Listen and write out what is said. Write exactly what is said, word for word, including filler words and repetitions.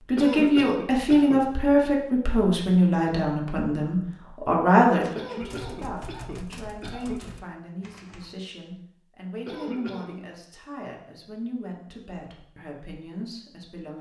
Do they give you a feeling of perfect repose when you lie down upon them? Or rather, you stop and try in vain to find an easy position, and wake up in the morning as tired as when you went to bed? Her opinions, as belonging